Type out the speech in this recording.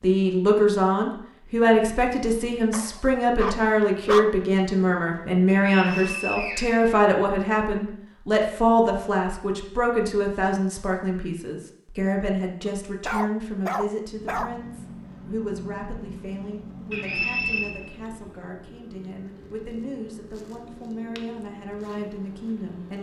The lookers-on, who had expected to see him spring up entirely cured, began to murmur, and Mariana herself, terrified at what had happened, let fall the flask, which broke into 1,000 sparkling pieces. Garabin had just returned from a visit to the prince, who was rapidly failing, when the captain of the castle guard came to him with the news that the wonderful Mariana had arrived in the kingdom, and